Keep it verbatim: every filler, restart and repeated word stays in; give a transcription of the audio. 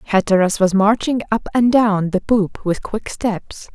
Hatteras was marching up and down the poop with quick steps,